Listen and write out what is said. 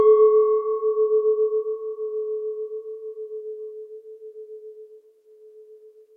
(no speech)